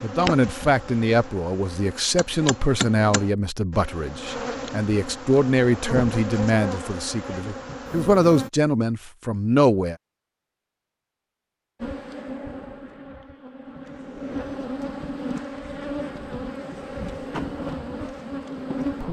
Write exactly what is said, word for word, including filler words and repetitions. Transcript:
The dominant fact in the uproar was the exceptional personality of Mister Butteridge and the extraordinary terms he demanded for the secret of it. He was one of those gentlemen from nowhere.